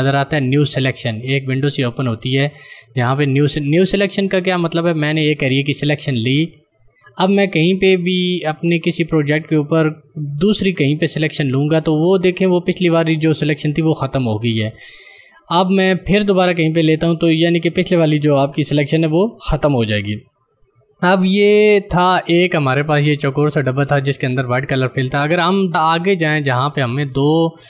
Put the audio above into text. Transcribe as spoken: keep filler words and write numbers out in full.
नज़र आता है न्यू सिलेक्शन, एक विंडो सी ओपन होती है यहाँ पे। न्यू न्यू सिलेक्शन का क्या मतलब है, मैंने एक एरिया की सिलेक्शन ली, अब मैं कहीं पे भी अपने किसी प्रोजेक्ट के ऊपर दूसरी कहीं पे सिलेक्शन लूँगा तो वो देखें वो पिछली वाली जो सिलेक्शन थी वो ख़त्म हो गई है। अब मैं फिर दोबारा कहीं पे लेता हूँ तो यानी कि पिछले वाली जो आपकी सिलेक्शन है वो ख़त्म हो जाएगी। अब ये था एक हमारे पास ये चौकोर सा डब्बा था जिसके अंदर वाइट कलर फिल था। अगर हम आगे जाएं जहाँ पे हमें दो